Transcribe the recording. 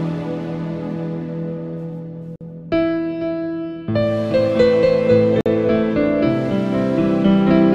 (no speech)